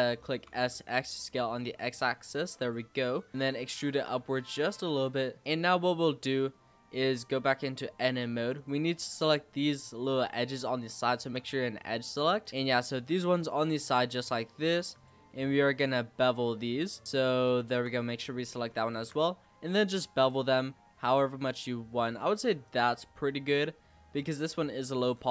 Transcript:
Click SX scale on the x-axis. There we go. And then extrude it upwards just a little bit. And now what we'll do is go back into edit mode. We need to select these little edges on the side, so make sure you're in edge select. And yeah, so these ones on the side just like this, and we are gonna bevel these. So there we go, make sure we select that one as well, and then just bevel them however much you want. I would say that's pretty good because this one is a low poly.